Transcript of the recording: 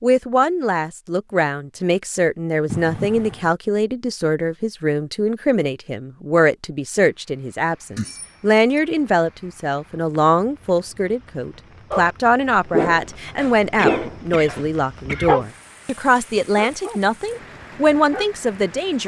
With one last look round to make certain there was nothing in the calculated disorder of his room to incriminate him, were it to be searched in his absence, Lanyard enveloped himself in a long, full-skirted coat, clapped on an opera hat, and went out, noisily locking the door. Across the Atlantic, nothing? When one thinks of the danger